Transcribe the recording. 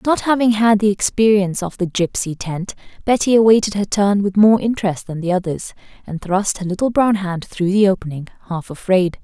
Not having had the experience of the gypsy tent, Betty awaited her turn with more interest than the others, and thrust her little brown hand through the opening, half afraid.